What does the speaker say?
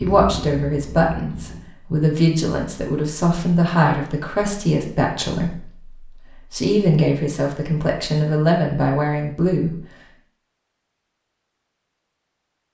He watched over his buttons with a vigilance that would have softened the heart of the crustiest bachelor. She even gave herself the complexion of a lemon by wearing blue.